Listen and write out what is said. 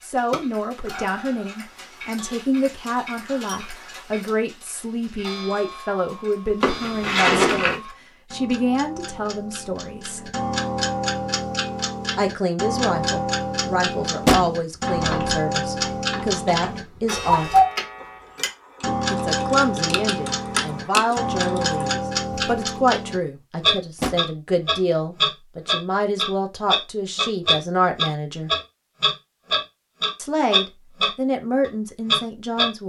So Nora put down her knitting, and taking the cat on her lap, a great sleepy white fellow who had been purring by the stove, she began to tell them stories. I cleaned his rifle. Rifles are always clean on service, because that is art. It's a clumsy ending and vile journalese, but it's quite true. I could have said a good deal, but you might as well talk to a sheep as an art manager. Slade, then at Merton's in St. John's